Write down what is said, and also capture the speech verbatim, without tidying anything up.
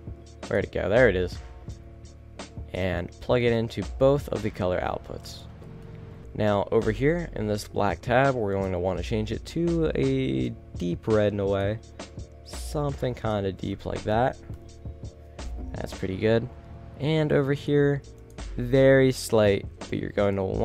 Where'd it go? There it is. And plug it into both of the color outputs. Now over here in this black tab, we're going to want to change it to a deep red in a way. Something kind of deep like that. That's pretty good. And over here, very slight, but you're going to